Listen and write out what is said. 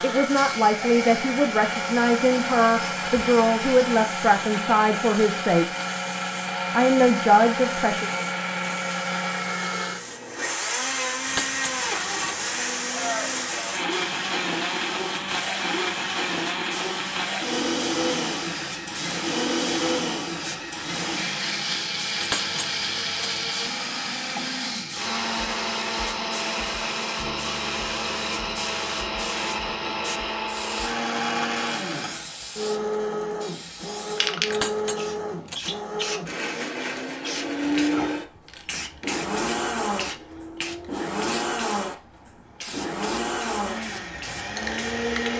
It was not likely that he would recognize in her the girl who had left Brackenside for his sake. I am no judge of precious.